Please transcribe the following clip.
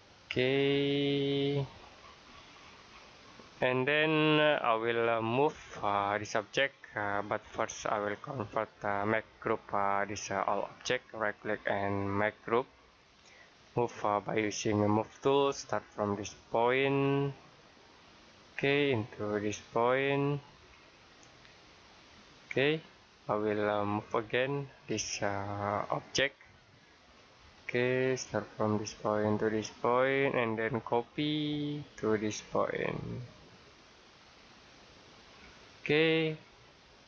Okay, and then I will move the subject, but first I will convert make group this all object. Right click and make group. Move by using move tool. Start from this point. Okay, into this point. Okay, I will move again this object. Okay, start from this point to this point and then copy to this point. Okay,